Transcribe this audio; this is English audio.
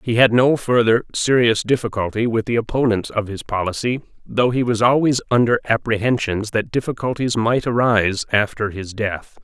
He had no further serious difficulty with the opponents of his policy, though he was always under apprehensions that difficulties might arise after his death.